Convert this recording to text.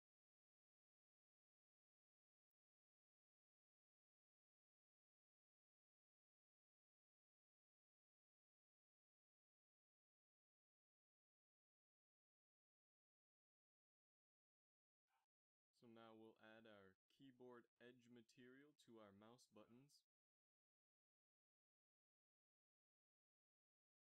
So now we'll add our keyboard edge material to our mouse buttons.